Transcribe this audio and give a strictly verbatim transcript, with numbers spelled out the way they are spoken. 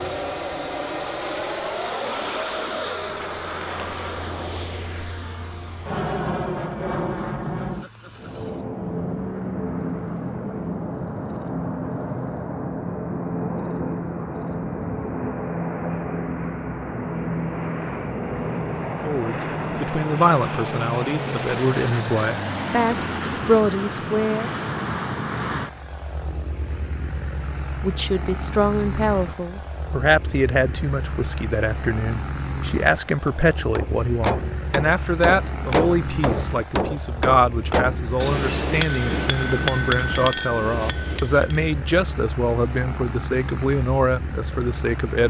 Between the violent personalities of Edward and his wife. Back Brodie Square, which should be strong and powerful. Perhaps he had had too much whiskey that afternoon. She asked him perpetually what he wanted. And after that, the holy peace, like the peace of God, which passes all understanding, descended upon Branshaw Teleragh, as that may just as well have been for the sake of Leonora as for the sake of Edward.